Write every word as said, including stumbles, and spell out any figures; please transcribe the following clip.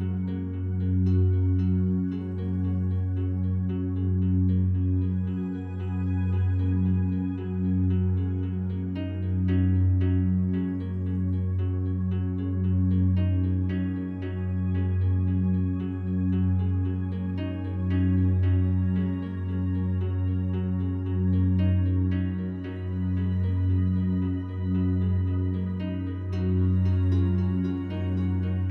(no speech)